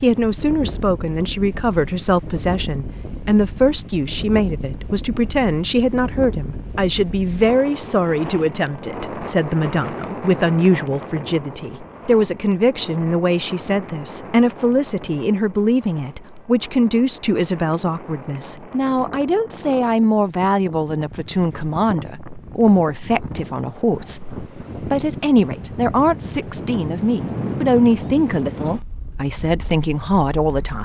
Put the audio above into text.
He had no sooner spoken than she recovered her self-possession, and the first use she made of it was to pretend she had not heard him. "I should be very sorry to attempt it," said the Madonna, with unusual frigidity. There was a conviction in the way she said this, and a felicity in her believing it, which conduced to Isabel's awkwardness. "Now, I don't say I'm more valuable than a platoon commander, or more effective on a horse. But at any rate, there aren't 16 of me. But only think a little," I said, thinking hard all the time.